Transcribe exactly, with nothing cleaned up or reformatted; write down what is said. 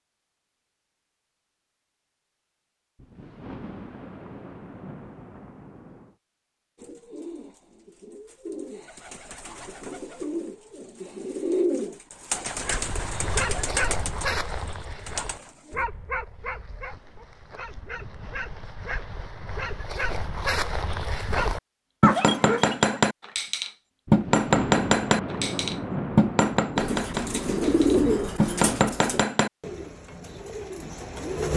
(no speech)